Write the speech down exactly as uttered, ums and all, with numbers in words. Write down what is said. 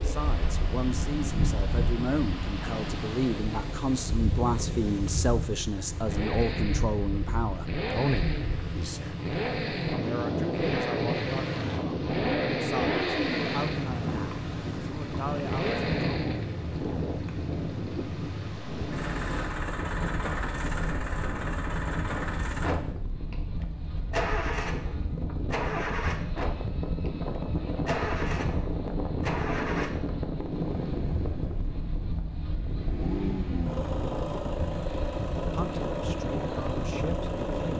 Besides, one sees himself every moment compelled to believe in that constant blaspheming selfishness as an all-controlling power. Tony, he said, there are two things I want to talk to you about. Besides, how can I now? If you would tally hours ago. Ships became